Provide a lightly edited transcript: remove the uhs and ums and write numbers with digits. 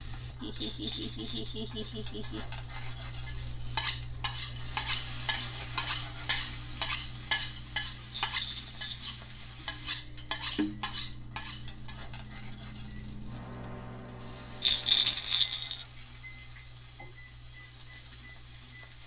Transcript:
(no speech)